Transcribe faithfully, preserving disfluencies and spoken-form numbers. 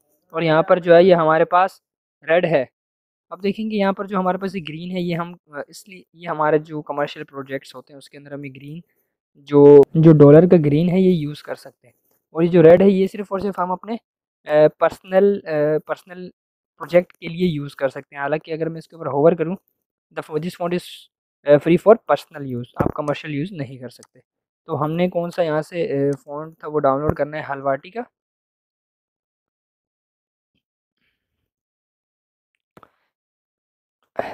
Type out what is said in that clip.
और यहाँ पर जो है ये हमारे पास रेड है। अब देखेंगे यहाँ पर जो हमारे पास ये ग्रीन है, ये हम इसलिए ये हमारे जो कमर्शियल प्रोजेक्ट्स होते हैं उसके अंदर हमें ग्रीन जो जो डॉलर का ग्रीन है ये यूज़ कर सकते हैं। और ये जो रेड है ये सिर्फ और सिर्फ हम अपने पर्सनल पर्सनल प्रोजेक्ट के लिए यूज़ कर सकते हैं। हालांकि अगर मैं इसके ऊपर होवर करूँ, the this font is free for personal use, आप कमर्शियल यूज़ नहीं कर सकते। तो हमने कौन सा यहाँ से फ़ॉन्ट था वो डाउनलोड करना है, हलवाटी का।